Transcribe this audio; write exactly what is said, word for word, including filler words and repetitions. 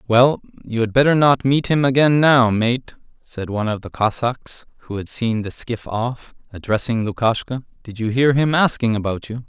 "Well, you had better not meet him again now, mate," said one of the Cossacks, who had seen the skiff off, addressing Lukashka. "Did you hear him asking about you?"